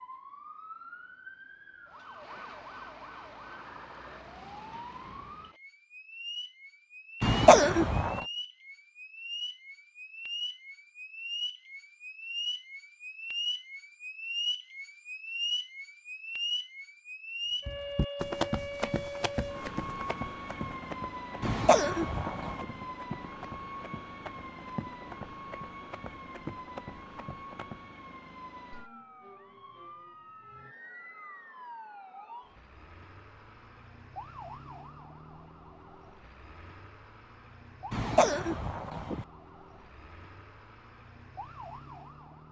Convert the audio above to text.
(no speech)